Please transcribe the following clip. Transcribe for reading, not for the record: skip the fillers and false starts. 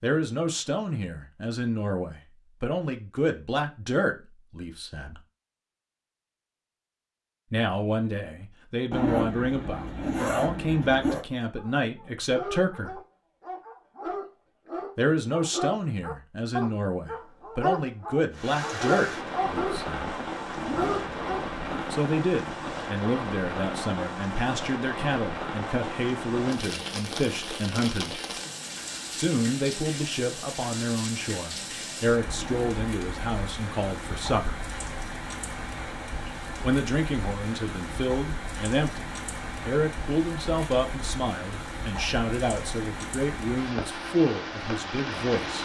There is no stone here, as in Norway, but only good black dirt, Leif said. Now, one day, they had been wandering about, and all came back to camp at night except Tyrker. There is no stone here, as in Norway, but only good black dirt, Leif said. So they did, and lived there that summer, and pastured their cattle, and cut hay for the winter, and fished and hunted. Soon they pulled the ship up on their own shore. Eric strolled into his house and called for supper. When the drinking horns had been filled and emptied, Eric pulled himself up and smiled, and shouted out so that the great room was full of his big voice.